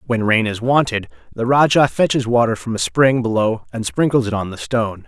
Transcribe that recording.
When rain is wanted, the Raja fetches water from a spring below and sprinkles it on the stone.